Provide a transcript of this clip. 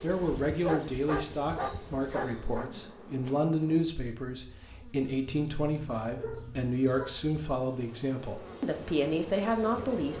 There were regular daily stock market reports in London newspapers in 1825, and New York soon followed the example. The peonies, they have not the leaf